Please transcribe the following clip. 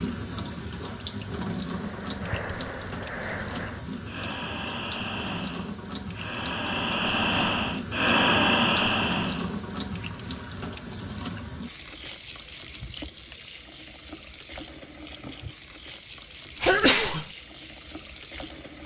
(no speech)